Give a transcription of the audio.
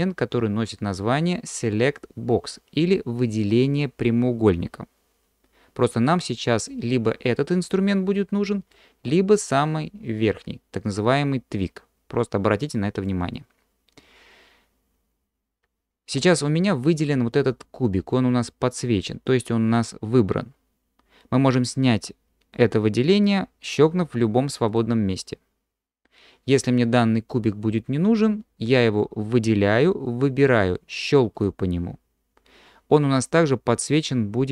который носит название Select Box или выделение прямоугольника. Просто нам сейчас либо этот инструмент будет нужен, либо самый верхний, так называемый Tweak. Просто обратите на это внимание. Сейчас у меня выделен вот этот кубик, он у нас подсвечен, то есть он у нас выбран. Мы можем снять это выделение, щелкнув в любом свободном месте. Если мне данный кубик будет не нужен, я его выделяю, выбираю, щелкаю по нему. Он у нас также подсвечен будет